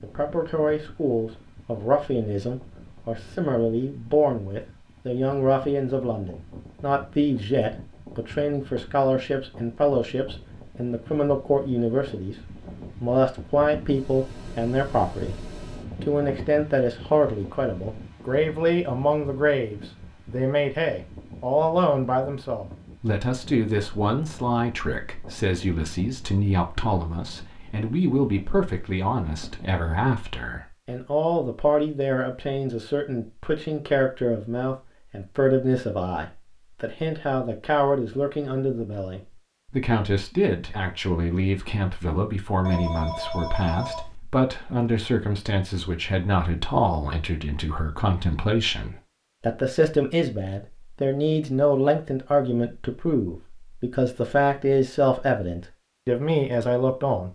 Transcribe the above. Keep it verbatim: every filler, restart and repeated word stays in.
The preparatory schools of ruffianism are similarly born with the young ruffians of London, not thieves yet, but training for scholarships and fellowships in the criminal court universities, molest quiet people and their property, to an extent that is hardly credible. Gravely among the graves they made hay, all alone by themselves. Let us do this one sly trick, says Ulysses to Neoptolemus, and we will be perfectly honest ever after. And all the party there obtains a certain twitching character of mouth and furtiveness of eye, that hint how the coward is lurking under the belly. The Countess did actually leave Camp Villa before many months were past, but under circumstances which had not at all entered into her contemplation. That the system is bad, there needs no lengthened argument to prove, because the fact is self-evident. Give me, as I looked on,